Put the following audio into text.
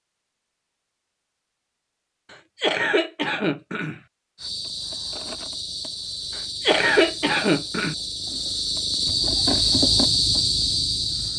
(no speech)